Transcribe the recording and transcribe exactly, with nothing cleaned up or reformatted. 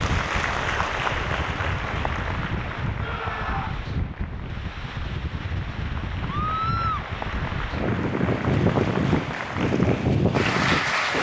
(no speech)